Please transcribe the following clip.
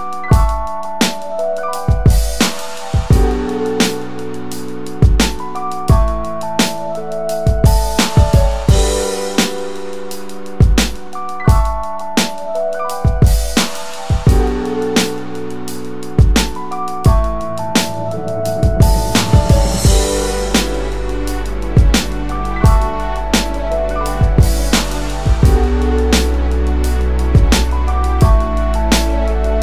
(no speech)